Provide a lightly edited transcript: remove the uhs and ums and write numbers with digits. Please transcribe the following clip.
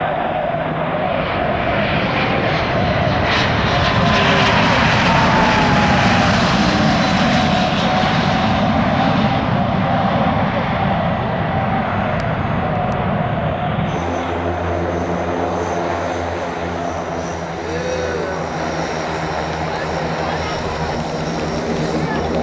(no speech)